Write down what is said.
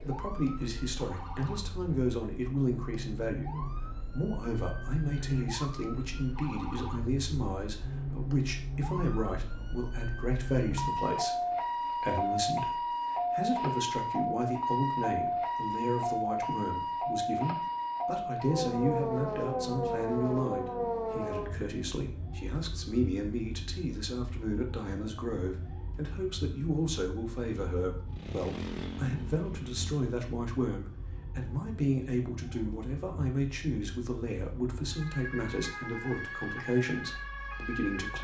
The property is historic, and as time goes on, it will increase in value. Moreover, I may tell you something which indeed is only a surmise, but which, if I am right, will add great value to the place." Adam listened. "Has it ever struck you why the old name, the Lair of the White Worm, was given? But I dare say you have mapped out some plan in your mind," he added courteously. "She asks Mimi and me to tea this afternoon at Diana's Grove, and hopes that you also will favour her. Well, I have vowed to destroy that white worm, and my being able to do whatever I may choose with the lair would facilitate matters and avoid complications." Beginning to